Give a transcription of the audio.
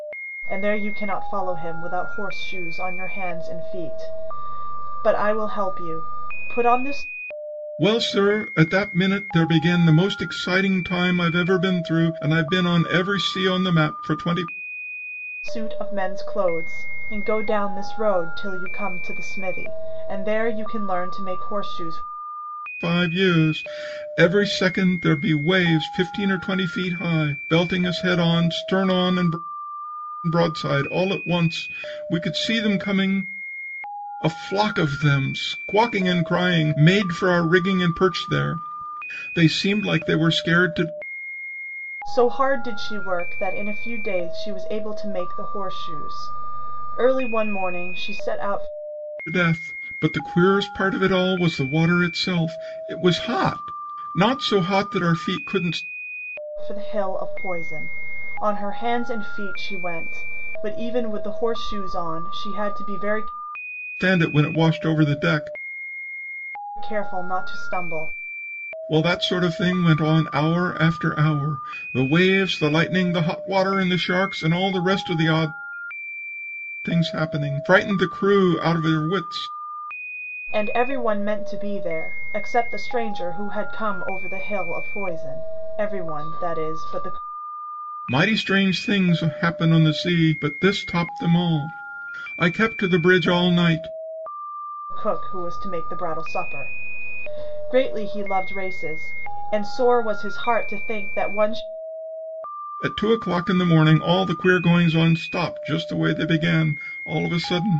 and there you cannot follow him without horseshoes on your hands and feet. But I will help you. Put on this—" Well, sir, at that minute there began the most exciting time I've ever been through, and I've been on every sea on the map for 20 suit of men's clothes, and go down this road till you come to the smithy, and there you can learn to make horseshoes. 5 years. Every second there be waves 15 or 20 feet high, belting us head on, stern on, and broadside all at once. We could see them coming, a flock of them, squawking and crying, made for our rigging and perched there. They seemed like they were scared to. So hard did she work that in a few days she was able to make the horseshoes. Early one morning she set out to death, but the queerest part of it all was the water itself. It was hot, not so hot that our feet couldn't for the hill of poison. On her hands and feet she went, but even with the horseshoes on she had to be very stand it when it washed over the deck. Careful not to stumble. Well, that sort of thing went on hour after hour. The waves, the lightning, the hot water, and the sharks, and all the rest of the odd things happening, frightened the crew out of their wits. And everyone meant to be there, except the stranger who had come over the hill of poison. Everyone, that is, but the... Mighty strange things happen on the sea, but this topped them all. I kept to the bridge all night. The cook who was to make the bridal supper. Greatly he loved races, and sore was his heart to think that one At 2 o'clock in the morning all the queer goings-on stopped just the way they began, all of a sudden.